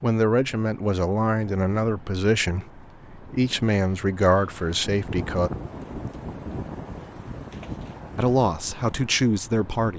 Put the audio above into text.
When the regiment was aligned in another position, each man's regard for his safety caused at a loss how to choose their party.